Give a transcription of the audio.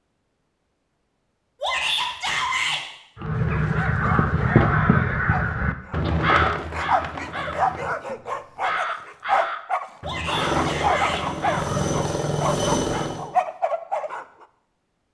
(no speech)